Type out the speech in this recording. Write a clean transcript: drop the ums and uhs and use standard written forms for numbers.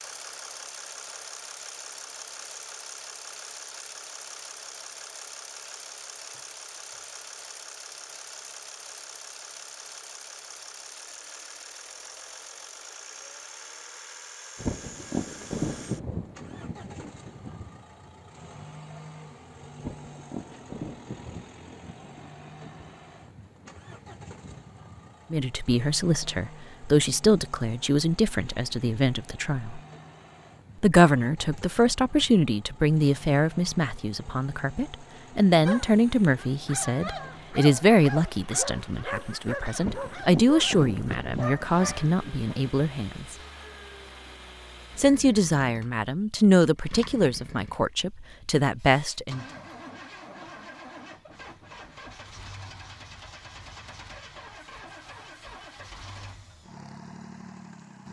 Made her to be her solicitor, though she still declared she was indifferent as to the event of the trial. The governor took the first opportunity to bring the affair of Miss Matthews upon the carpet, and then, turning to Murphy, he said, "It is very lucky this gentleman happens to be present. I do assure you, madam, your cause cannot be in abler hands. Since you desire, madam, to know the particulars of my courtship to that best and..."